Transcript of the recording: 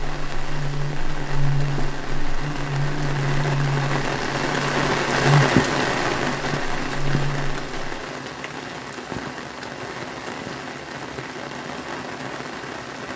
(no speech)